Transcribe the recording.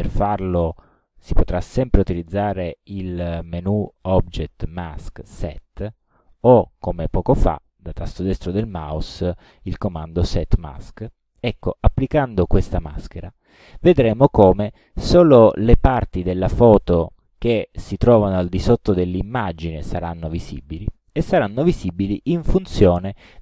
Per farlo si potrà sempre utilizzare il menu Object Mask Set o, come poco fa, da tasto destro del mouse, il comando Set Mask. Ecco, applicando questa maschera, vedremo come solo le parti della foto che si trovano al di sotto dell'immagine saranno visibili, e saranno visibili in funzione